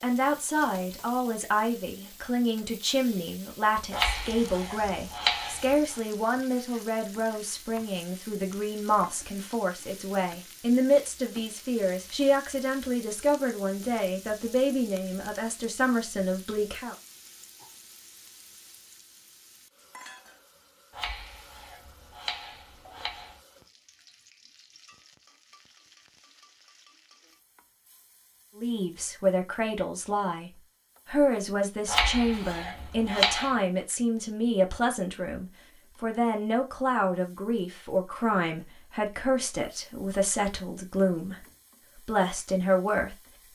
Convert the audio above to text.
And outside all is ivy, clinging to chimney, lattice, gable grey. Scarcely one little red rose springing through the green moss can force its way. In the midst of these fears, she accidentally discovered one day that the baby name of Esther Summerson of Bleak House leaves where their cradles lie. Hers was this chamber. In her time it seemed to me a pleasant room, for then no cloud of grief or crime had cursed it with a settled gloom. Blessed in her worth,